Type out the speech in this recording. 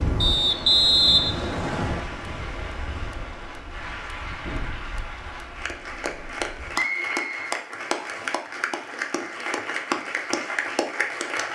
(no speech)